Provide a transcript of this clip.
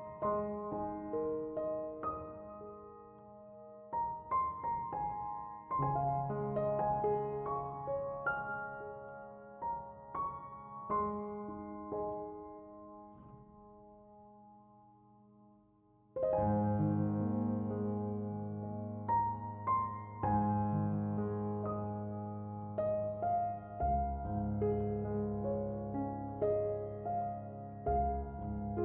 (no speech)